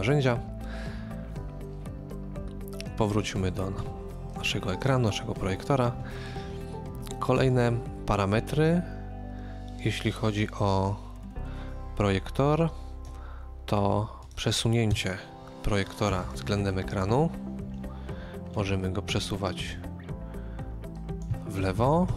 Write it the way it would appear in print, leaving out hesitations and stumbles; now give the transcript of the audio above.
narzędzia. Powrócimy do naszego ekranu, naszego projektora. Kolejne parametry, jeśli chodzi o projektor, to przesunięcie projektora względem ekranu. Możemy go przesuwać w lewo,